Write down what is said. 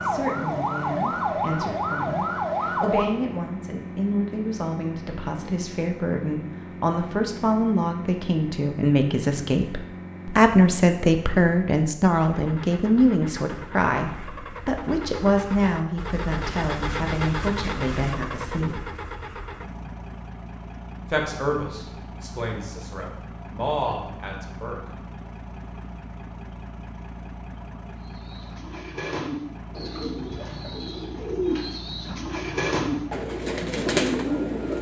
"Certainly, William," answered Cornwall, obeying at once, and inwardly resolving to deposit his fair burden on the first fallen log they came to, and make his escape. Abner said they purred and snarled and gave a mewing sort of cry, but which it was now he could not tell, having unfortunately been half asleep. "Fex urbis," explained Cicero. "Maw," answered Burke.